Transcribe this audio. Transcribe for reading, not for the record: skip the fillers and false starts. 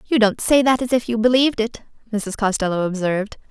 You don't say that as if you believed it, Mrs. Costello observed.